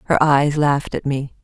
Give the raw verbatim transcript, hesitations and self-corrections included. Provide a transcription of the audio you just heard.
Her eyes laughed at me.